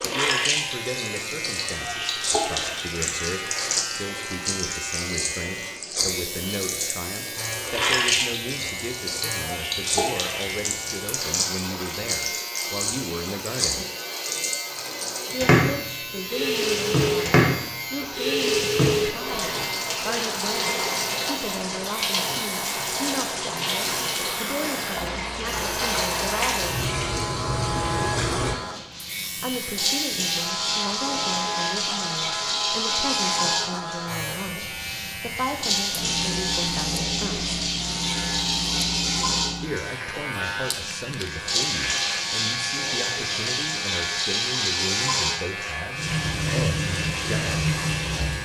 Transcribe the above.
You're again forgetting the circumstances, the prosecutor observed, still speaking with the same restraint, but with the note of triumph, that there was no need to give the signal as the door already stood open when you were there, while you were in the garden. The approach the window you breathe the fire, guarded well, keep it under lock and key, do not shatter it, the door is guarded, not the symbol of all those. On the preceding evening, Langdon came from his home, in the presence of Saint Germain, the 534,000 francs. Here, I pour my heart asunder before you, and you seize the opportunity and are saving the wounds in both sides? Oh, God!